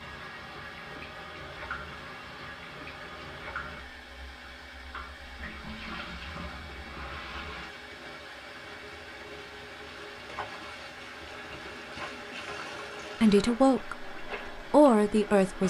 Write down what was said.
And it awoke, or the earth was